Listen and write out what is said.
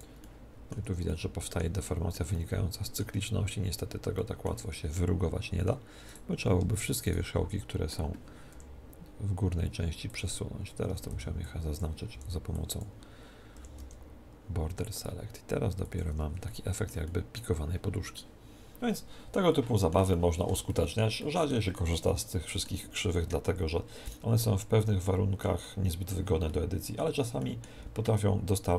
No i tu widać, że powstaje deformacja wynikająca z cykliczności. Niestety tego tak łatwo się wyrugować nie da, bo trzeba byłoby wszystkie wierzchołki, które są w górnej części, przesunąć. Teraz to musiałem je zaznaczyć za pomocą Border Select. I teraz dopiero mam taki efekt jakby pikowanej poduszki. Więc tego typu zabawy można uskuteczniać. Rzadziej się korzysta z tych wszystkich krzywych, dlatego że one są w pewnych warunkach niezbyt wygodne do edycji, ale czasami potrafią dostarczyć